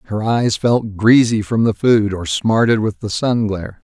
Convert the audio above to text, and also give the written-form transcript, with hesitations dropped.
Her eyes felt greasy from the food or smarted with the sun glare.